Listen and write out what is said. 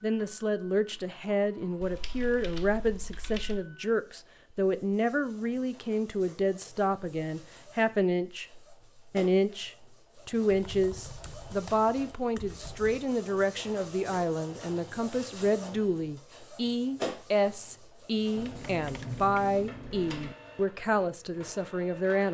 Then the sled lurched ahead in what appeared a rapid succession of jerks, though it never really came to a dead stop again. Half an inch, 2 inches. The body pointed straight in the direction of the island, and the compass read duly E.S.E. and by E. were callous to the suffering of their animals.